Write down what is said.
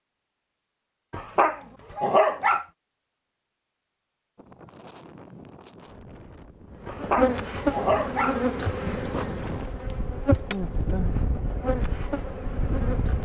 (no speech)